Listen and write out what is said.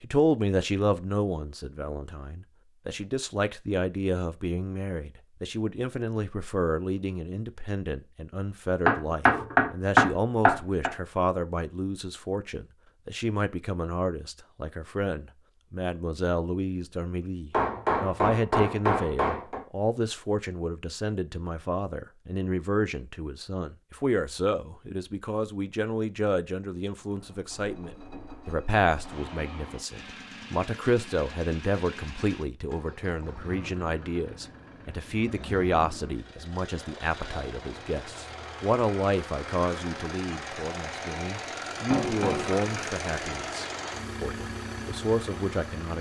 "She told me that she loved no one," said Valentine, "that she disliked the idea of being married, that she would infinitely prefer leading an independent and unfettered life, and that she almost wished her father might lose his fortune, that she might become an artist, like her friend, Mademoiselle Louise d'Armilly. Now, if I had taken the veil, all this fortune would have descended to my father, and in reversion to his son. If we are so, it is because we generally judge under the influence of excitement." The repast was magnificent. Monte Cristo had endeavored completely to overturn the Parisian ideas, and to feed the curiosity as much as the appetite of his guests. "What a life I cause you to lead, poor Mascagni, you who are formed for happiness, the source of which I cannot